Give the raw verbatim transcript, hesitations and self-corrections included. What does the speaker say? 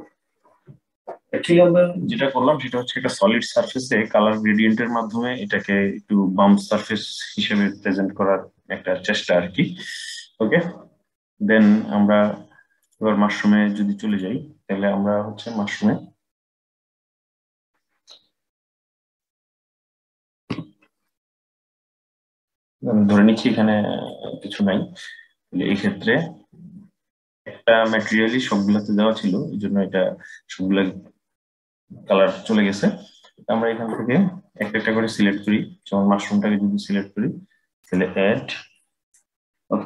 Actually আমরা যেটা করলাম সেটা হচ্ছে একটা সলিড সারফেসে কালার গ্রেডিয়েন্টের মাধ্যমে এটাকে একটু বাম্প সারফেস হিসেবে প্রেজেন্ট করার একটা চেষ্টা আর কি। ওকে, দেন আমরা এবার মাশরুমে যদি চলে যাই তাহলে আমরা হচ্ছে মাশরুমে ধরে নিচ্ছি এখানে কিছু নাই, এই ক্ষেত্রে একটা ম্যাটেরিয়ালই সবগুলোতে দেওয়া ছিল, এই জন্য এটা সবগুলো কালার চলে গেছে। আমরা এখান থেকে একটা একটা করে সিলেক্ট করি, যেমন মাশরুমটাকে যদি সিলেক্ট করি তাহলে অ্যাড